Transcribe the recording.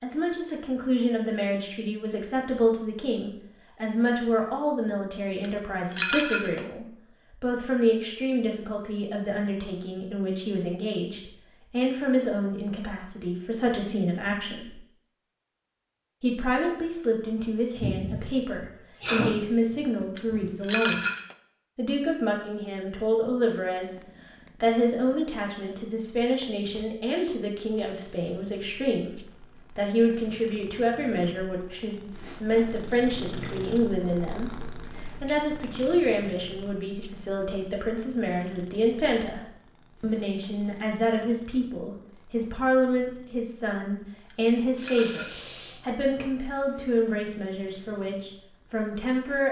As much as the conclusion of the marriage treaty was acceptable to the king, as much were all the military enterprises disagreeable, both from the extreme difficulty of the undertaking in which he was engaged, and from his own incapacity for such a scene of action. He privately slipped into his hand a paper, and gave him a signal to read it alone. The Duke of Buckingham told Olivarez that his own attachment to the Spanish nation and to the King of Spain was extreme, that he would contribute to every measure which should cement the friendship between England and them, and that his peculiar ambition would be to facilitate the prince's marriage with the Infanta, a combination as that of his people, his parliament, his son, and his favourite, had been compelled to embrace measures for which, from temper